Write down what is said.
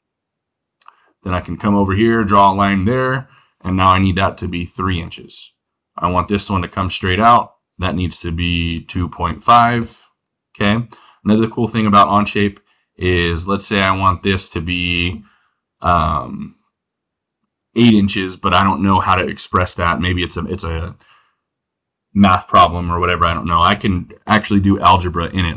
Then I can come over here, draw a line there, and now I need that to be 3 inches. I want this one to come straight out. That needs to be 2.5. Okay. Another cool thing about Onshape is, let's say I want this to be 8 inches, but I don't know how to express that. Maybe it's a math problem or whatever. I don't know. I can actually do algebra in it.